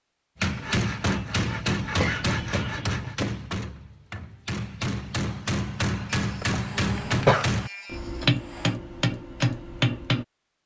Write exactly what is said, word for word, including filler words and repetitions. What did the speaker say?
(no speech)